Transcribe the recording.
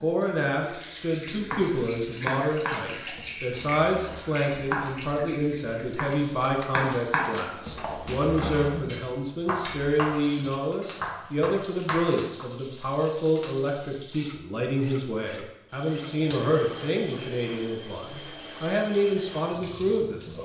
Fore and aft stood two cupolas of moderate height, their sides slanting and partly inset with heavy biconvex glass, one reserved for the helmsman steering the Nautilus, the other for the brilliance of the powerful electric beacon lighting his way. "Haven't seen or heard a thing," the Canadian replied. "I haven't even spotted the crew of this boat.